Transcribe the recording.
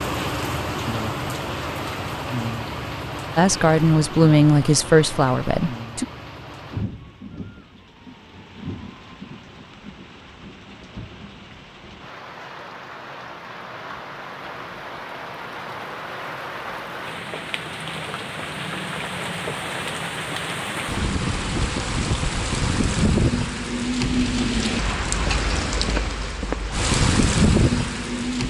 Last garden was blooming like his first flower bed.